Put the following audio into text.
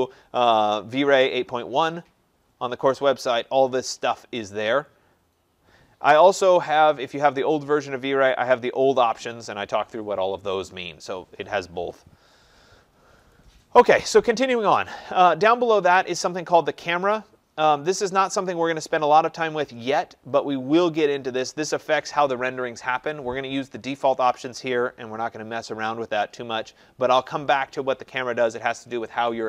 V-Ray 8.1 on the course website. All this stuff is there. I also have, if you have the old version of V-Ray, I have the old options, and I talk through what all of those mean. So it has both. Okay, so continuing on. Down below that is something called the camera. This is not something we're going to spend a lot of time with yet, but we will get into this. This affects how the renderings happen. We're going to use the default options here, and we're not going to mess around with that too much. But I'll come back to what the camera does. It has to do with how your